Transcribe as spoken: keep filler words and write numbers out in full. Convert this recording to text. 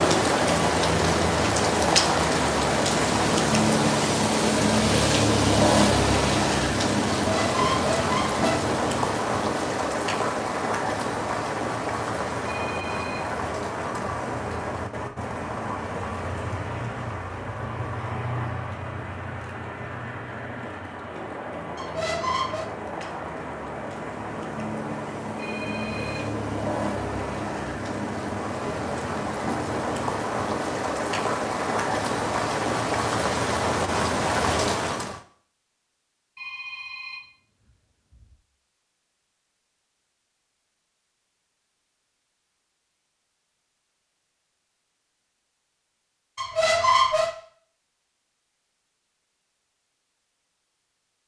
(no speech)